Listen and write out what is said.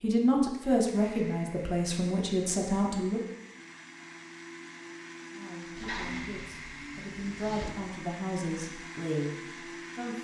He did not at first recognize the place from which he had set out to look. People and kids that had been dragged out of the houses.